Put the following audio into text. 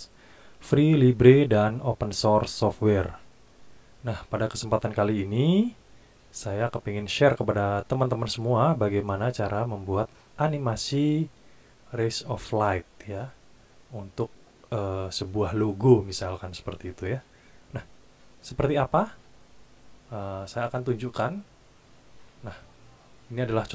Free, Libre, dan open source software. Nah, pada kesempatan kali ini saya kepingin share kepada teman-teman semua bagaimana cara membuat animasi Rays of Light ya untuk sebuah logo misalkan seperti itu ya. Nah, seperti apa? Saya akan tunjukkan. Nah, ini adalah